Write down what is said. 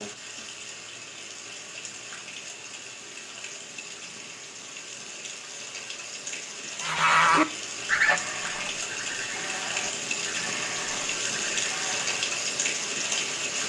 (no speech)